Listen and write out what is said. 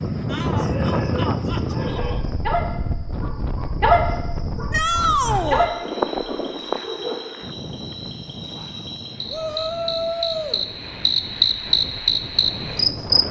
No!